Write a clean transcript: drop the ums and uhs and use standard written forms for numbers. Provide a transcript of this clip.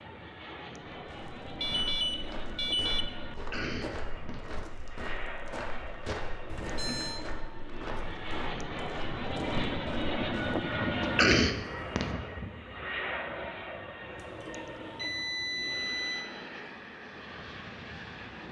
(no speech)